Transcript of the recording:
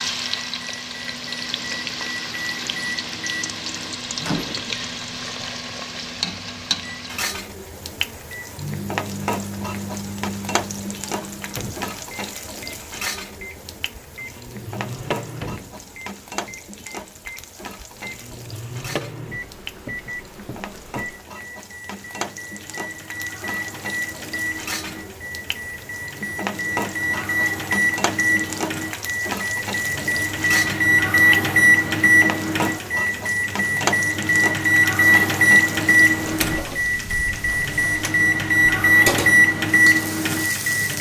(no speech)